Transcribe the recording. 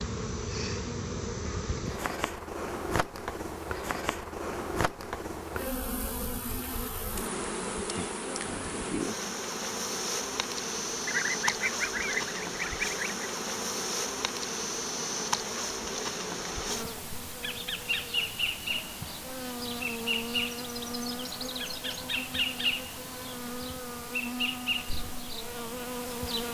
(no speech)